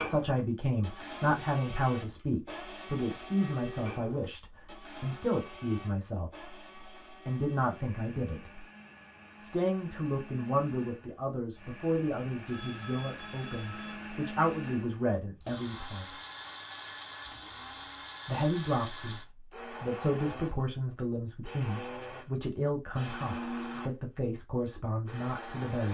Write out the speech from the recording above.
Such I became, not having power to speak, for to excuse myself I wished, and still excused myself, and did not think I did it. Staying to look and wonder with the others before the others did his billet open, which outwardly was red in every point. The heavy dropsy, that so disproportions the limbs between, which it ill concocts, that the face corresponds not to the belly,